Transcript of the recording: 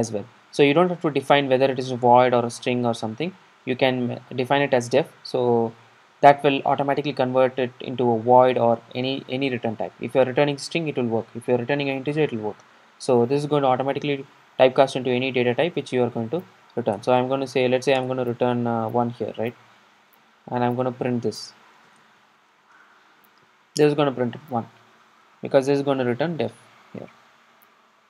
as well. So you don't have to define whether it is a void or a string or something. You can define it as def, so that will automatically convert it into a void or any return type. If you are returning string, it will work. If you are returning an integer, it will work. So this is going to automatically typecast into any data type which you are going to return. So I'm going to say, let's say I'm going to return 1 here, right? And I'm going to print this. This is going to print 1 because this is going to return def here.